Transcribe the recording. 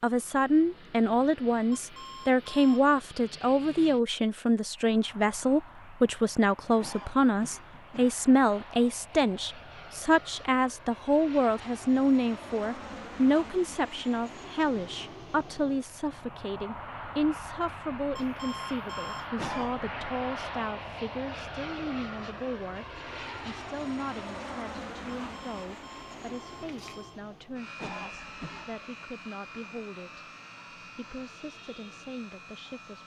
Of a sudden, and all at once, there came wafted over the ocean from the strange vessel, which was now close upon us, a smell, a stench, such as the whole world has no name for, no conception of, hellish, utterly suffocating, insufferable, inconceivable. We saw the tall, stout figure still leaning on the bulwark, and still nodding his head to and fro, but his face was now turned from us, that we could not behold it. He persisted in saying that the ship was